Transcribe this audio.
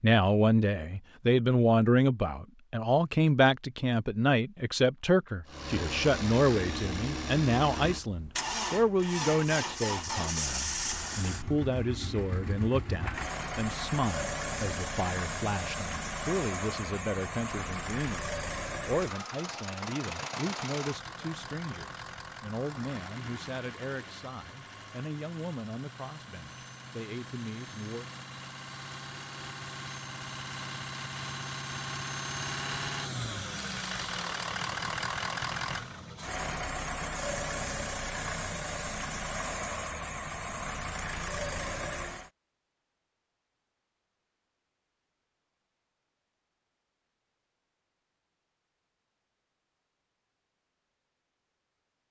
Now one day they had been wandering about, and all came back to camp at night except Tyrker. "She has shut Norway to me, and now Iceland. Where will you go next, old comrade?" And he pulled out his sword and looked at it, and smiled as the fire flashed on it. "Surely this is a better country than Greenland, or than Iceland either." Ruth noticed two strangers, an old man who sat at Eric's side, and a young woman on the crossbench. They ate the meat and worked.